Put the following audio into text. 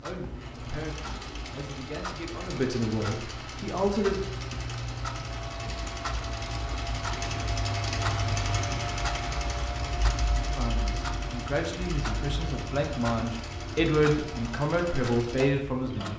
own apparent, as he began to get on a bit in the world, he altered his boundaries, and gradually his impressions of Blank Mange, Edward, and Comrade Prebble faded from his mind.